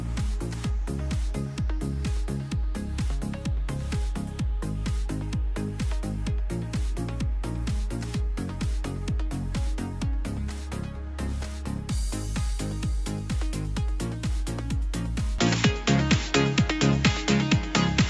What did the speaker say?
(no speech)